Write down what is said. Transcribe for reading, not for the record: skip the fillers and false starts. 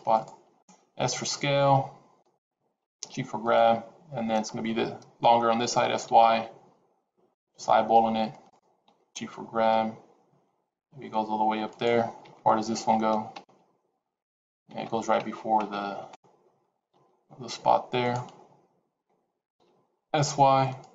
But S for scale, G for grab, and then it's going to be the longer on this side, SY, just eyeballing it, G for grab, maybe it goes all the way up there. How far does this one go? And it goes right before the spot there. SY,